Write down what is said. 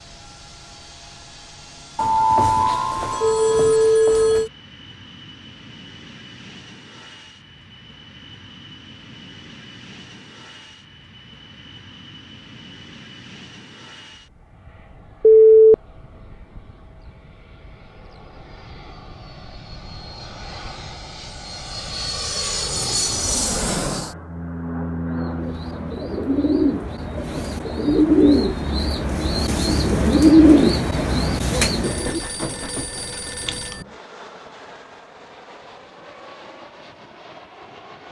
(no speech)